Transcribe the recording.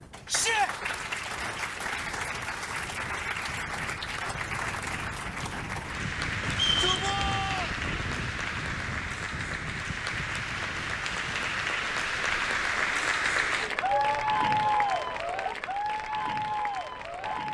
Shit!